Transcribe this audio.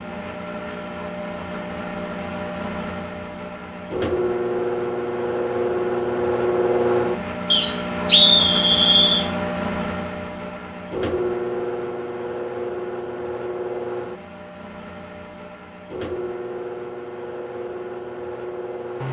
(no speech)